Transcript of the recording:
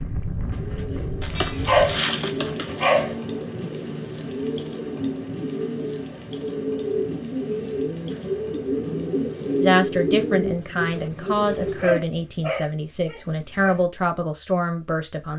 Disaster different in kind and cause occurred in 1876 when a terrible tropical storm burst upon